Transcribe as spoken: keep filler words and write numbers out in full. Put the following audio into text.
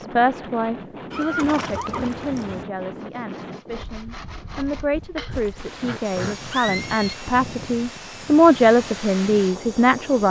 first wife, he was an object of continual jealousy and suspicion, and the greater the proofs that he gave of talent and capacity, the more jealous of him these, his natural